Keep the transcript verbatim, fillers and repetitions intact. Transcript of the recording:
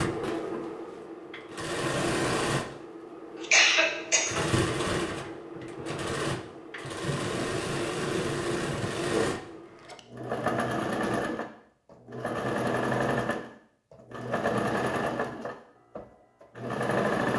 (no speech)